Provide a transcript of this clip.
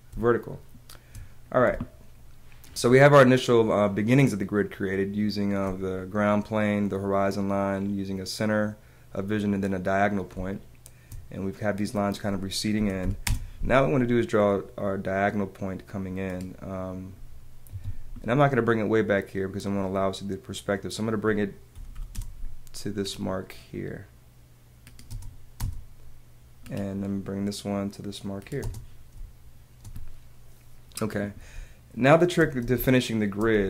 vertical. All right. So we have our initial beginnings of the grid created using the ground plane, the horizon line, using a center of vision and then a diagonal point. And we've had these lines kind of receding in. Now what we want to do is draw our diagonal point coming in. And I'm not going to bring it way back here because I'm going to allow us to do the perspective. So I'm going to bring it to this mark here. And then bring this one to this mark here. Okay. Now the trick to finishing the grid